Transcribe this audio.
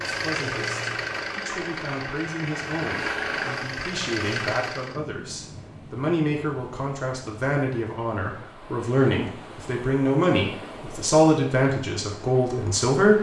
pleasantest. Each will be found praising his own and appreciating that of others. The money-maker will contrast the vanity of honor or of learning, if they bring no money, with the solid advantages of gold and silver,